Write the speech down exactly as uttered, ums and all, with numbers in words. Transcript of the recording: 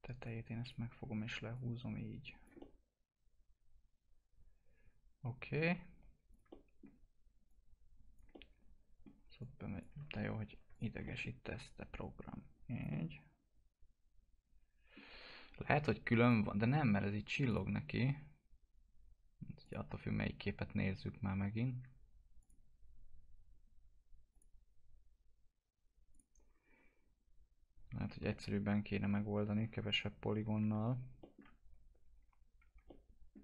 tetejét én ezt megfogom és lehúzom így. Oké. Okay. Szóval de jó, hogy idegesít ezt a program. Így. Lehet, hogy külön van, de nem, mert ez így csillog neki. Ugye attól függ, melyik képet nézzük már megint. Lehet, hogy egyszerűbben kéne megoldani, kevesebb poligonnal.